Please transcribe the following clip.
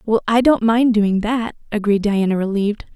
"Well, I don't mind doing that," agreed Diana, relieved.